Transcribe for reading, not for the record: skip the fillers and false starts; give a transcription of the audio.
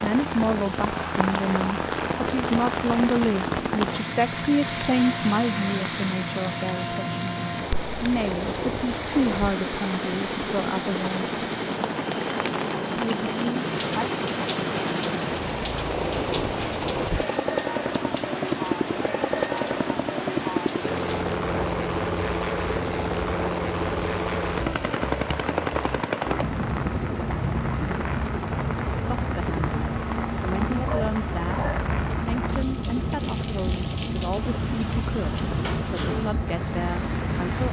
Man is more robust than woman, but he is not longer lived, which exactly explains my view of the nature of their affection. Nay, it would be too hard upon you if it were otherwise. Would you like it? He stopped the hammer, and when he had learned that, he thanked him and set off home with all the speed he could, but did not get there until